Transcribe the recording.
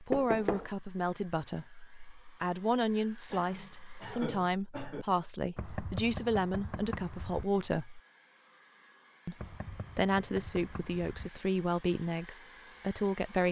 Pour over a cup of melted butter. Add 1 onion sliced, some thyme, parsley, the juice of a lemon and a cup of hot water. Then add to the soup with the yolks of 3 well-beaten eggs. Let all get very